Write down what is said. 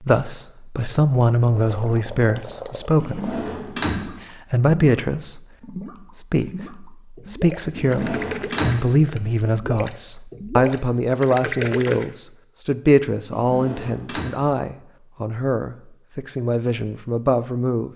Thus, by some one among those holy spirits was spoken, and by Beatrice, speak securely, and believe them even as gods. Eyes upon the everlasting wheels stood Beatrice all intent, and I, on her, fixing my vision from above removed.